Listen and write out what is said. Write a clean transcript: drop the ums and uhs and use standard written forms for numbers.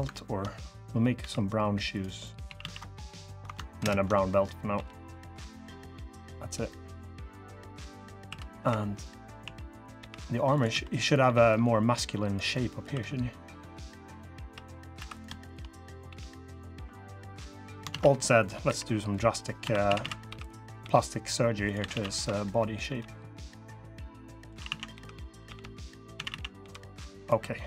or we'll make some brown shoes. And then a brown belt for now. That's it. And the armor, you should have a more masculine shape up here, shouldn't you? Alt said, let's do some drastic plastic surgery here to his body shape. Okay.